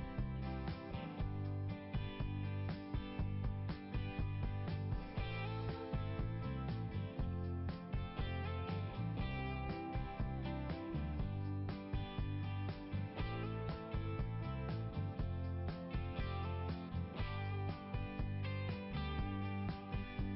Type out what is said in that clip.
(no speech)